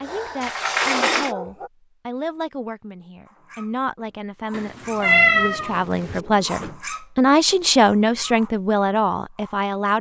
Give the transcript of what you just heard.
I think that, on the whole, I live like a workman here, and not like an effeminate foreigner who is travelling for pleasure. And I should show no strength of will at all if I allowed